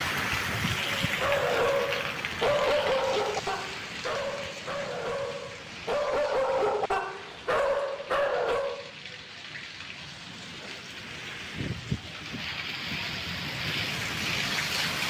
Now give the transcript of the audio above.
(no speech)